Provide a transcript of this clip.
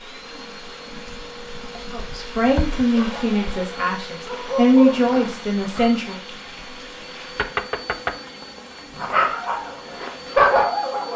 sprang to meet Phoenix's ashes and rejoiced in the century.